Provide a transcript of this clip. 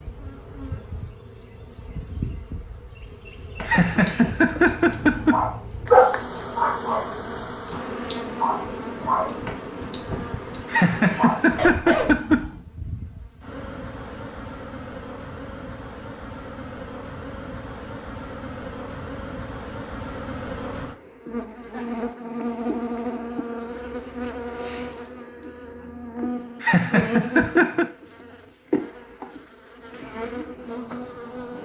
(no speech)